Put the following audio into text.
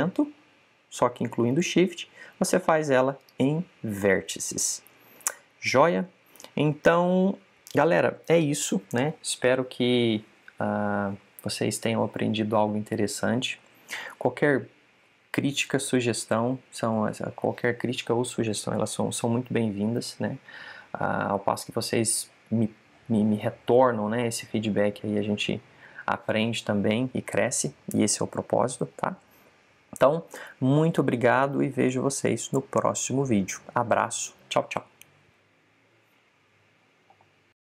só que incluindo Shift, você faz ela em vértices. Joia? Então, galera, é isso, né? Espero que vocês tenham aprendido algo interessante. Qualquer crítica, sugestão, qualquer crítica ou sugestão, elas são muito bem-vindas, né? Ao passo que vocês me retornam, né, esse feedback, aí a gente aprende também e cresce, e esse é o propósito, tá? Então, muito obrigado e vejo vocês no próximo vídeo. Abraço, tchau, tchau!